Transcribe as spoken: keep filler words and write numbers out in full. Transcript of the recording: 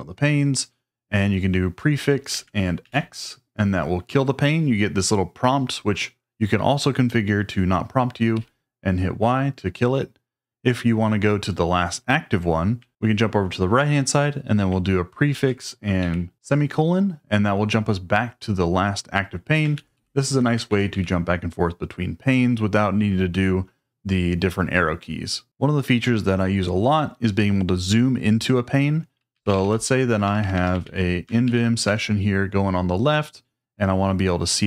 the panes, and you can do prefix and X, and that will kill the pane. You get this little prompt, which you can also configure to not prompt you, and hit Y to kill it. If you want to go to the last active one, we can jump over to the right hand side, and then we'll do a prefix and semicolon, and that will jump us back to the last active pane. This is a nice way to jump back and forth between panes without needing to do the different arrow keys. One of the features that I use a lot is being able to zoom into a pane. So let's say that I have a N V I M session here going on the left, and I want to be able to see